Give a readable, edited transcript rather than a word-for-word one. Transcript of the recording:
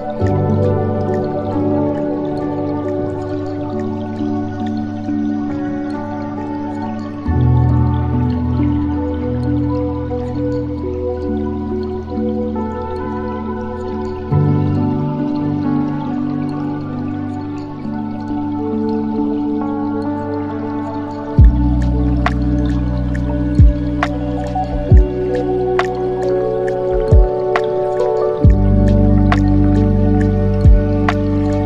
(no speech)